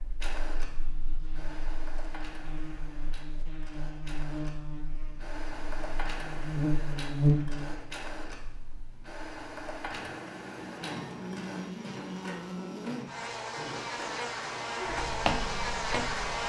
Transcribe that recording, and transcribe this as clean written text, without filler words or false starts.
(no speech)